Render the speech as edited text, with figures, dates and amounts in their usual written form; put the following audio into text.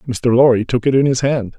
Mr. Lorry took it in his hand.